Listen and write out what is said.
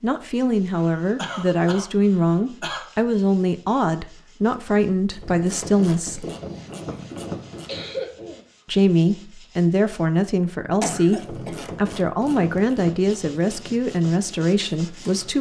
Not feeling, however, that I was doing wrong, I was only awed, not frightened, by the stillness. Jamie, and therefore nothing for Elsie, after all my grand ideas of rescue and restoration, was too